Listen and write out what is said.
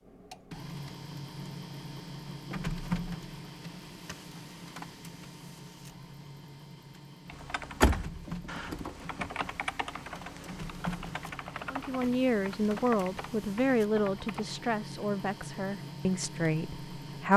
Years in the world with very little to distress or vex her. Being straight.